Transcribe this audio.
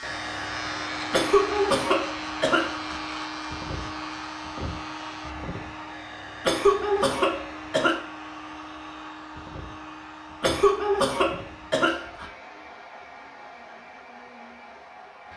(no speech)